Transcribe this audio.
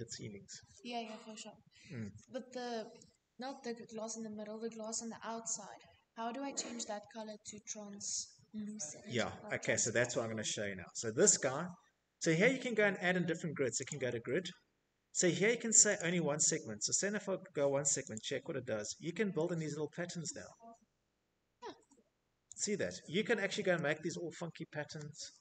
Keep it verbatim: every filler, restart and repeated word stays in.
the ceilings. Yeah, yeah, for sure. Mm. But the, not the glass in the middle, the glass on the outside. How do I change that color to translucent? Yeah, okay, so that's what I'm going to show you now. So this guy, so here you can go and add in different grids. You can go to grid. So here you can say only one segment. So say if I go one segment, check what it does. You can build in these little patterns now. Yeah. See that? You can actually go and make these all funky patterns.